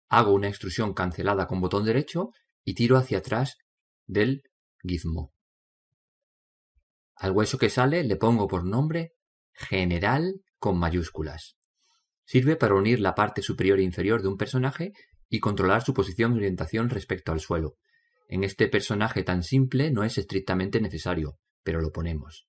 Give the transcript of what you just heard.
hago una extrusión cancelada con botón derecho y tiro hacia atrás del gizmo. Al hueso que sale le pongo por nombre General con mayúsculas. Sirve para unir la parte superior e inferior de un personaje y controlar su posición y orientación respecto al suelo. En este personaje tan simple no es estrictamente necesario, pero lo ponemos.